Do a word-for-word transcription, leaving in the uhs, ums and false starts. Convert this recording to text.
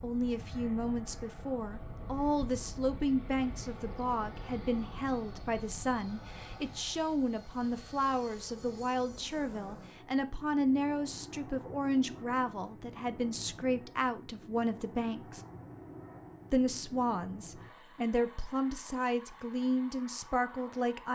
Only a few moments before, all the sloping banks of the bog had been held by the sun. It shone upon the flowers of the wild chervil and upon a narrow strip of orange gravel that had been scraped out of one of the banks. Then the swans, and their plump sides gleamed and sparkled like